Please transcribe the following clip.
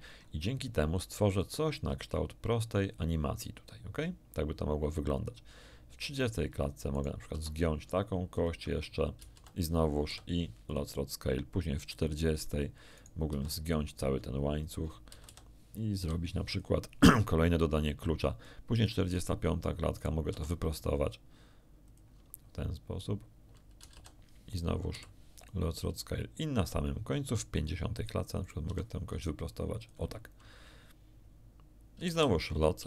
I dzięki temu stworzę coś na kształt prostej animacji tutaj, ok? Tak by to mogło wyglądać. W 30 klatce mogę na przykład zgiąć taką kość jeszcze i znowuż i lots rod scale. Później w 40 mógłbym zgiąć cały ten łańcuch i zrobić na przykład kolejne dodanie klucza. Później 45 klatka, mogę to wyprostować w ten sposób i znowuż lots rod scale. I na samym końcu w 50 klatce na przykład mogę tę kość wyprostować o tak. I znowuż lots